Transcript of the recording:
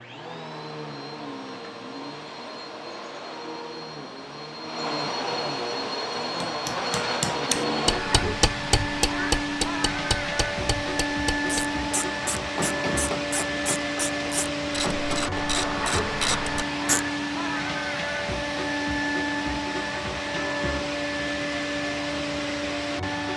(no speech)